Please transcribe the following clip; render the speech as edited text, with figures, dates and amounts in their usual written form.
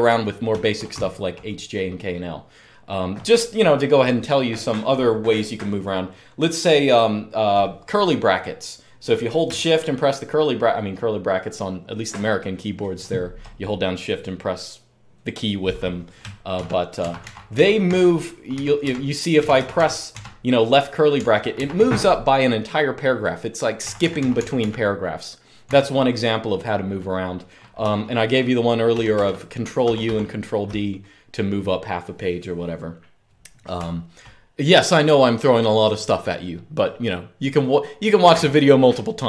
around with more basic stuff like H, J, and K and L. Just, you know, to go ahead and tell you some other ways you can move around. Let's say curly brackets. So if you hold Shift and press the curly brackets on at least American keyboards there, you hold down Shift and press the key with them. But they move, you see if I press, you know, left curly bracket, it moves up by an entire paragraph. It's like skipping between paragraphs. That's one example of how to move around. And I gave you the one earlier of Control U and Control D to move up half a page or whatever. Yes, I know I'm throwing a lot of stuff at you, but you know, you can watch the video multiple times.